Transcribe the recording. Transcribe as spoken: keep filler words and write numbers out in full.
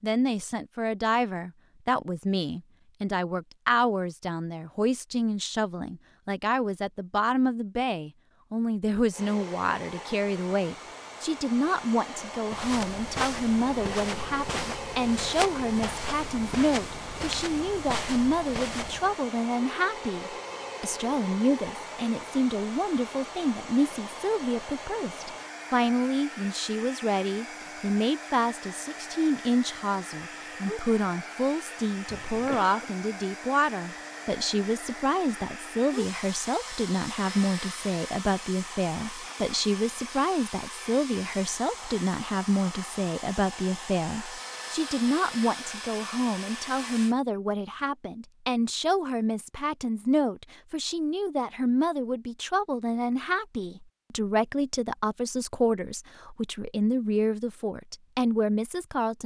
Then they sent for a diver. That was me. And I worked hours down there, hoisting and shoveling, like I was at the bottom of the bay, only there was no water to carry the weight. She did not want to go home and tell her mother what had happened, and show her Miss Patten's note, for she knew that her mother would be troubled and unhappy. Estrella knew this, and it seemed a wonderful thing that Missy Sylvia proposed. Finally, when she was ready, they made fast a sixteen-inch hawser and put on full steam to pull her off into deep water. But she was surprised that Sylvia herself did not have more to say about the affair. But she was surprised that Sylvia herself did not have more to say about the affair. She did not want to go home and tell her mother what had happened, and show her Miss Patten's note, for she knew that her mother would be troubled and unhappy. Directly to the officers' quarters, which were in the rear of the fort, and where Missus Carleton